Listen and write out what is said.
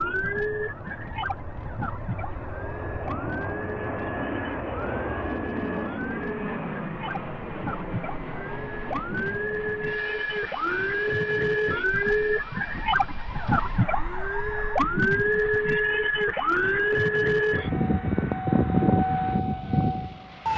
(no speech)